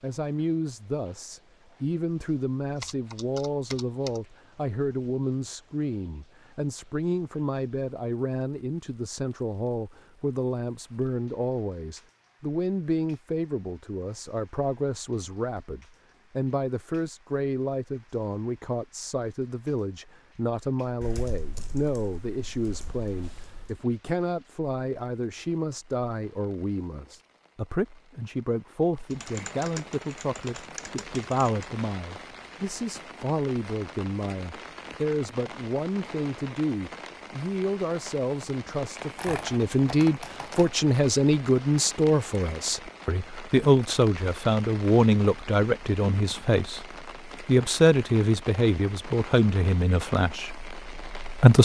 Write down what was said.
As I mused thus, even through the massive walls of the vault, I heard a woman scream, and springing from my bed, I ran into the central hall where the lamps burned always. The wind being favorable to us, our progress was rapid, and by the first gray light of dawn we caught sight of the village not a mile away. No, the issue is plain. If we cannot fly, either she must die or we must. A prick, and she broke forth into a gallant little chocolate which devoured the Maya. This is folly, broke in Maya. There is but one thing to do. Yield ourselves and trust to fortune, if indeed fortune has any good in store for us. The old soldier found a warning look directed on his face. The absurdity of his behaviour was brought home to him in a flash. And the